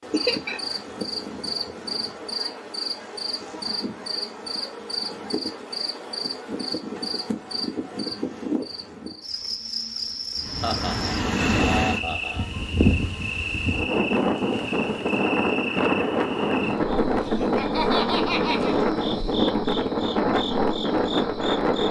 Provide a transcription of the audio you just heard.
(no speech)